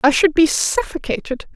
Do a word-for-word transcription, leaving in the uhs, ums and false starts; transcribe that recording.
I should be suffocated.